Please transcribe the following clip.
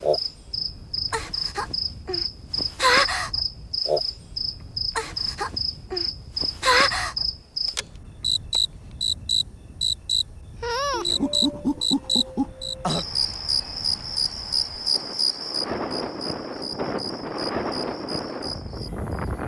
(no speech)